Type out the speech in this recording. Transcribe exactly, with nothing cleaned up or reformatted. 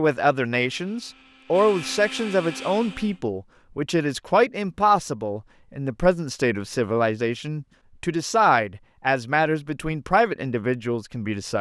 with other nations, or with sections of its own people, which it is quite impossible, in the present state of civilization, to decide, as matters between private individuals can be decided.